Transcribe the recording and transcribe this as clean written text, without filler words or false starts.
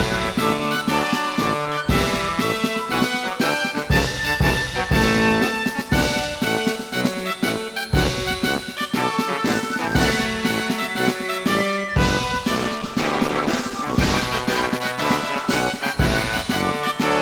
(no speech)